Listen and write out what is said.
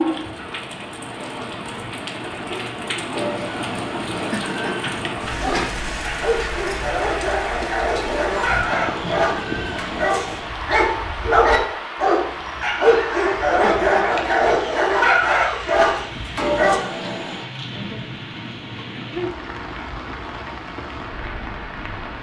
(no speech)